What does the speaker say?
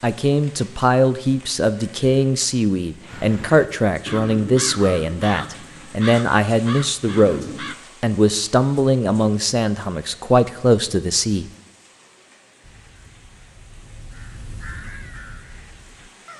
I came to piled heaps of decaying seaweed and cart tracks running this way and that, and then I had missed the road and was stumbling among sand hummocks quite close to the sea.